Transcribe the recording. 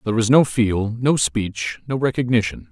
There was no feel, no speech, no recognition.